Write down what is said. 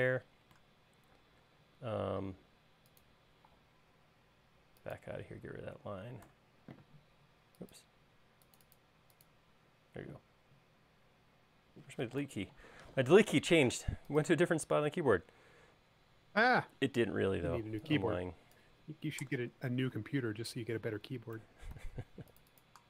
there. Back out of here, get rid of that line. Oops. There you go. Where's my delete key? My delete key changed. Went to a different spot on the keyboard. Ah! It didn't really, though. You need a new keyboard. You should get a new computer just so you get a better keyboard.